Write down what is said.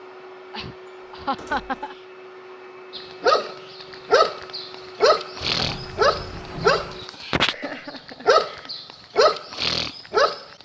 (no speech)